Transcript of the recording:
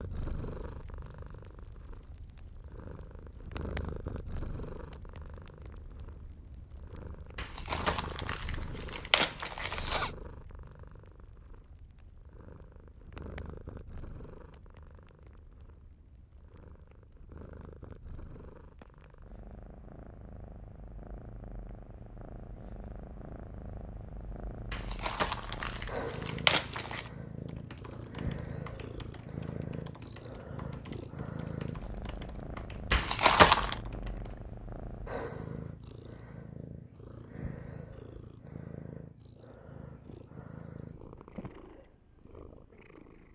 (no speech)